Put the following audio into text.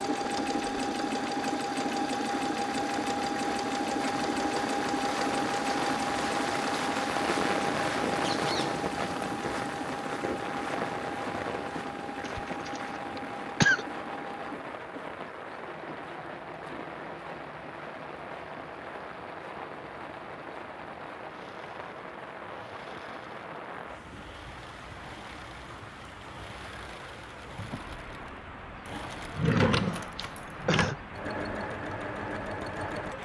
(no speech)